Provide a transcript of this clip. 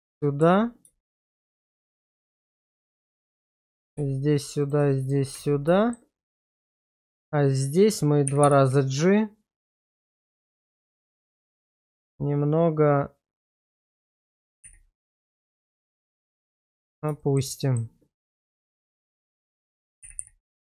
сюда. Здесь сюда, здесь сюда. А здесь мы 2 раза G. Немного опустим.